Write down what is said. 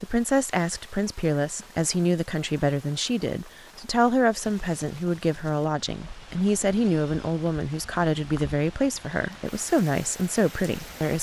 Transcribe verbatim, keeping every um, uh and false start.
The princess asked Prince Peerless, as he knew the country better than she did, to tell her of some peasant who would give her a lodging, and he said he knew of an old woman whose cottage would be the very place for her. It was so nice and so pretty. There is